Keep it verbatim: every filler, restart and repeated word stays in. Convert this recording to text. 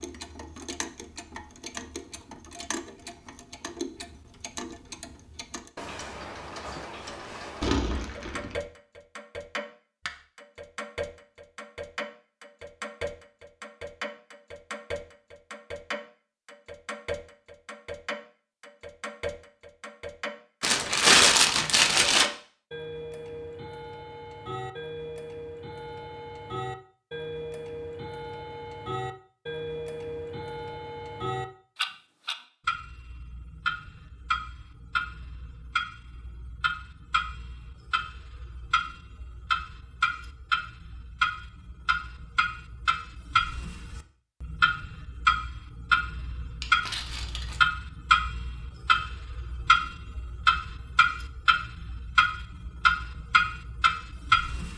(no speech)